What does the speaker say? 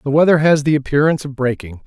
The weather has the appearance of breaking.